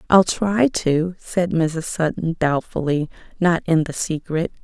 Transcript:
"I'll try to," said Mrs. Sutton doubtfully, not in the secret.